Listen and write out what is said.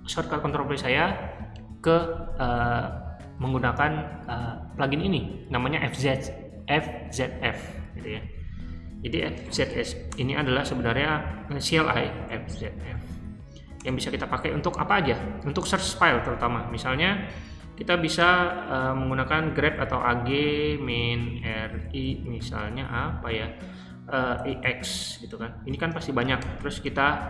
shortcut Ctrl plus saya ke menggunakan plugin ini, namanya FZF gitu ya. Jadi FZF ini adalah sebenarnya CLI FZF yang bisa kita pakai untuk apa aja, untuk search file terutama. Misalnya kita bisa menggunakan grep atau ag min ri, misalnya apa ya, ex gitu kan. Ini kan pasti banyak, terus kita